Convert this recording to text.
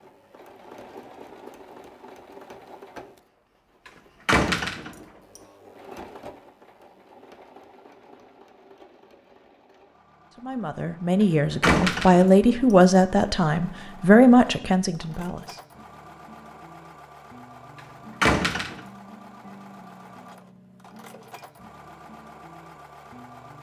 To my mother, many years ago, by a lady who was at that time very much at Kensington Palace.